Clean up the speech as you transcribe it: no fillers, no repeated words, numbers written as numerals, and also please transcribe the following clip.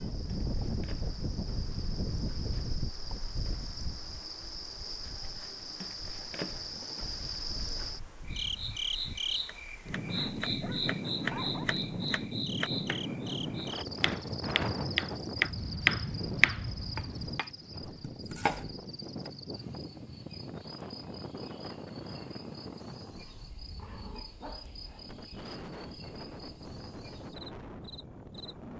(no speech)